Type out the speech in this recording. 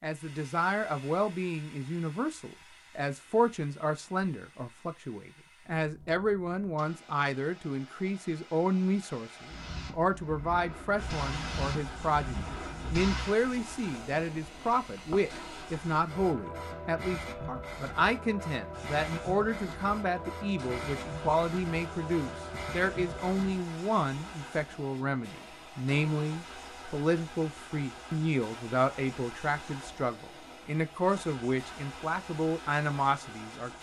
as the desire of well-being is universal, as fortunes are slender or fluctuating, as everyone wants either to increase his own resources or to provide fresh ones for his progeny. Men clearly see that it is profit which, if not wholly, at least partly. But I contend that in order to combat the evils which equality may produce, there is only one effectual remedy, namely, political freedom yields without a protracted struggle, in the course of which implacable animosities are